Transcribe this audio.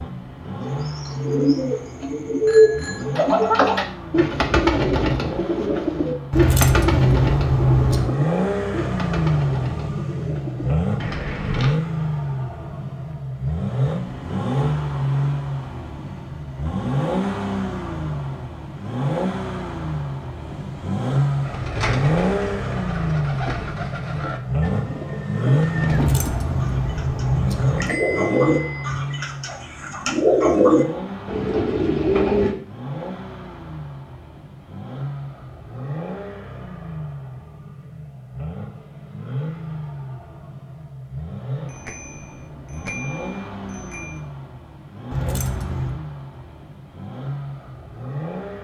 (no speech)